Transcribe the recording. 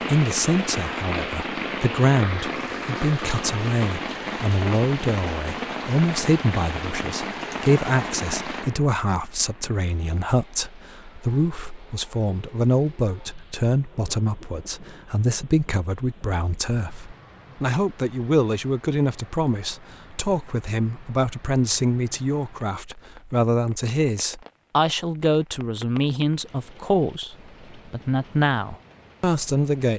In the centre, however, the ground had been cut away, and a low doorway, almost hidden by the bushes, gave access into a half-subterranean hut. The roof was formed of an old boat turned bottom upwards, and this had been covered with brown turf. "I hope that you will, as you were good enough to promise, talk with him about apprenticing me to your craft rather than to his." "I shall go to Razumihin's, of course, but not now." Passed under the gate